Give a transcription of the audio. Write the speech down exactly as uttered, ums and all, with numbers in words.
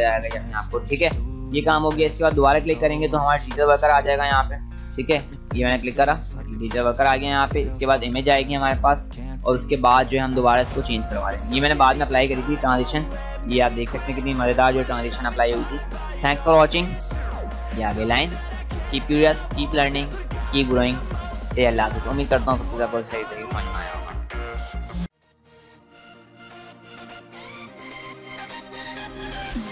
आएगा यहाँ आपको, ठीक है। ये काम हो गया। इसके बाद दोबारा क्लिक करेंगे तो हमारा टीचर वर्कर आ जाएगा यहाँ पे, ठीक है। ये मैंने क्लिक करा, टीचर वर्कर आ गया यहाँ पे। इसके बाद इमेज आएगी हमारे पास और उसके बाद जो है हम दोबारा इसको चेंज करवा रहे हैं। ये मैंने बाद में अप्लाई करी थी ट्रांजिशन, ये आप देख सकते हैं कितनी मज़ेदार जो ट्रांजिशन अप्लाई हुई थी। Thanks for watching. ये आगे line, keep curious, keep learning, keep growing. अल्लाह हाफ़िज़। उम्मीद करता हूँ पूरा बहुत सही तरीके से समझ में आया होगा।